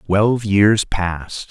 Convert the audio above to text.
12 years passed.